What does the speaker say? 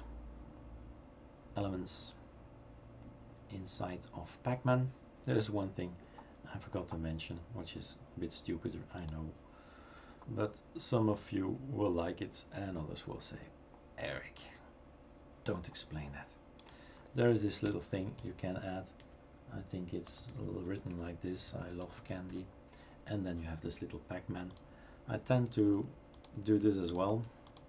elements inside of Pac-Man. There is one thing I forgot to mention, which is a bit stupid, I know, but some of you will like it and others will say, Eric, don't explain that. There is this little thing you can add. I think it's written like this, I love candy, and then you have this little Pac-Man. I tend to do this as well,